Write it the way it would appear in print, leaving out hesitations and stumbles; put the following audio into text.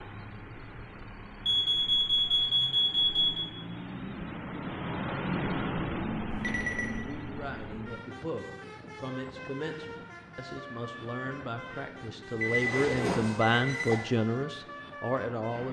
Rewriting of the book from its commencement. Classes must learn by practice to labor and combine for generous or at all